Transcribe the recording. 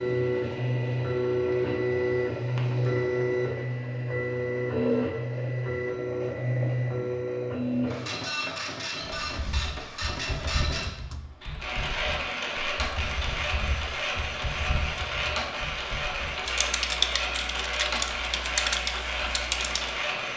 (no speech)